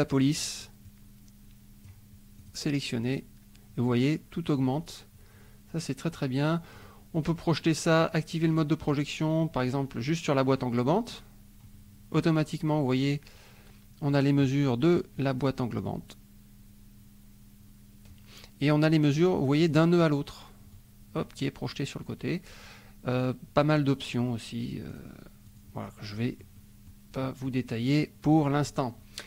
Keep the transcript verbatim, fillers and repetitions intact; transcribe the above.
la police, sélectionner, et vous voyez, tout augmente. Ça c'est très très bien. On peut projeter ça, activer le mode de projection, par exemple juste sur la boîte englobante. Automatiquement, vous voyez, on a les mesures de la boîte englobante. Et on a les mesures, vous voyez, d'un nœud à l'autre, hop, qui est projeté sur le côté. Euh, pas mal d'options aussi, euh, voilà, que je vais pas vous détailler pour l'instant.